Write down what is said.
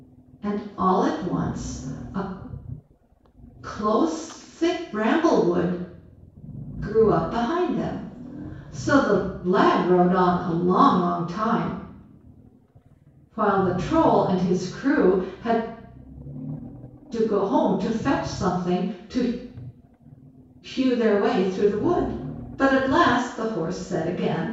and all at once a close, thick bramblewood grew up behind them. So the lad rode on a long, long time, while the troll and his crew had to go home to fetch something to hew their way through the wood. But at last the horse said again,